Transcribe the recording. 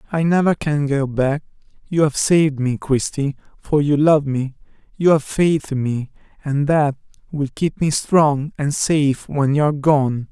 I never can go back. You have saved me, Christy, for you love me. You have faith in me, and that will keep me strong and safe when you're gone.